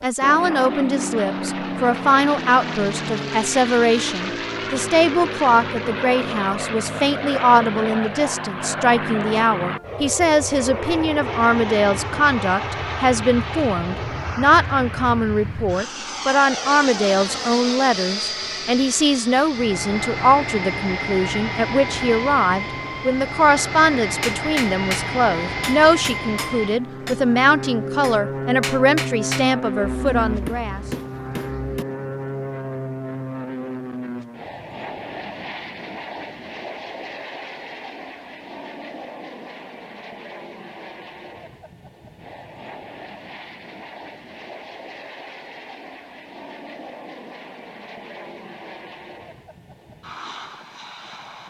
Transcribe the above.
As Alan opened his lips for a final outburst of asseveration, the stable clock at the great house was faintly audible in the distance, striking the hour. He says his opinion of Armadale's conduct has been formed, not on common report, but on Armadale's own letters, and he sees no reason to alter the conclusion at which he arrived when the correspondence between them was closed. No, she concluded, with a mounting color and a peremptory stamp of her foot on the grass.